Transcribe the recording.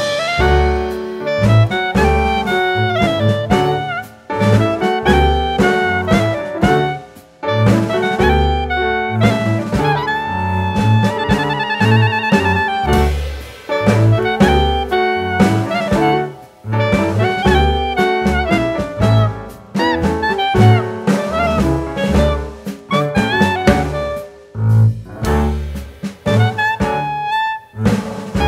(no speech)